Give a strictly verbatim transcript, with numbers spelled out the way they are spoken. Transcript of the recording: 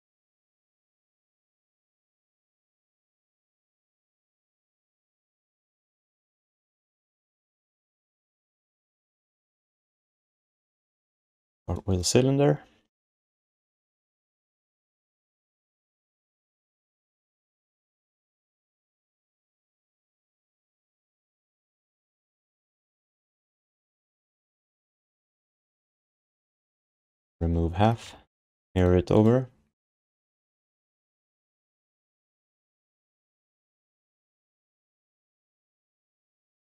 Start with a cylinder. Remove half, mirror it over.